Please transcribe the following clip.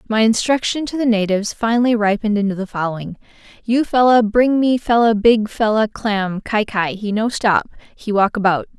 My instruction to the natives finally ripened into the following. You fella, bring me fella, big fella, clam, kai kai, he no stop, he walk about.